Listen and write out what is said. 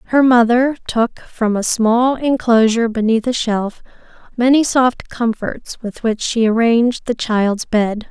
Her mother took from a small enclosure beneath a shelf many soft comforts with which she arranged the child's bed.